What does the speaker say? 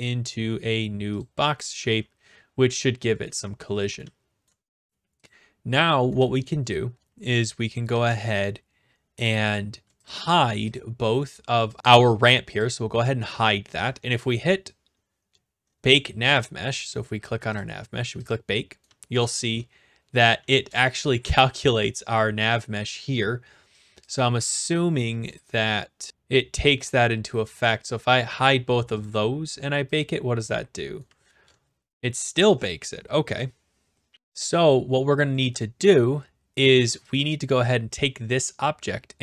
into a new box shape, which should give it some collision. Now what we can do is we can go ahead and hide both of our ramp here. So we'll go ahead and hide that. And if we hit bake nav mesh, so if we click on our nav mesh, we click bake, you'll see that it actually calculates our nav mesh here. So I'm assuming that it takes that into effect. So if I hide both of those and I bake it, what does that do? It still bakes it. Okay. So what we're going to need to do is we need to go ahead and take this object